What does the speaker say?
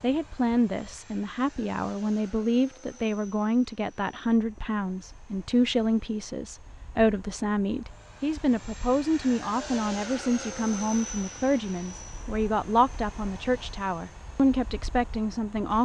They had planned this in the happy hour when they believed that they were going to get that £100 in 2-shilling pieces out of the Samide. He's been a-proposing to me off and on ever since you come home from the clergyman's, where you got locked up on the church tower. Everyone kept expecting something awful